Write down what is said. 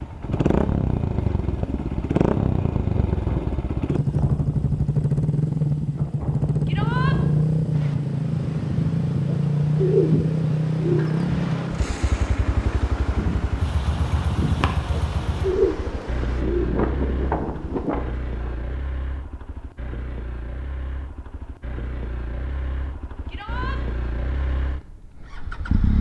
(no speech)